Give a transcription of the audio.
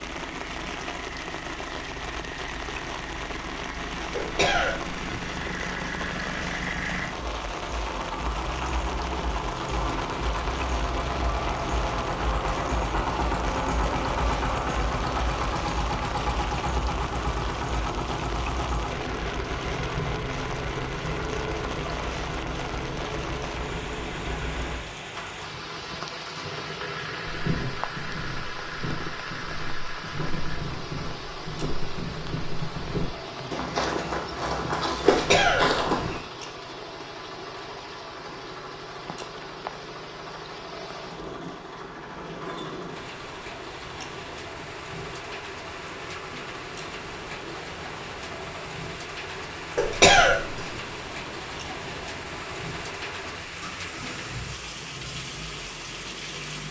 (no speech)